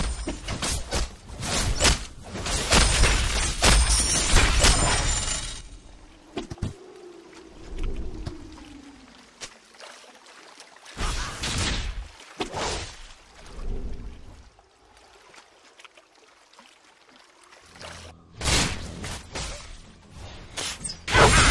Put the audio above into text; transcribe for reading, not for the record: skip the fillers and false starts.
(no speech)